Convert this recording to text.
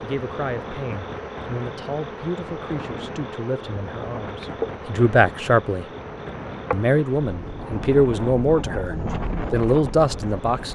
He gave a cry of pain, and when the tall, beautiful creature stooped to lift him in her arms, he drew back sharply. A married woman, and Peter was no more to her than a little dust in the box